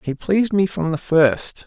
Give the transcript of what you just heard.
He pleased me from the first.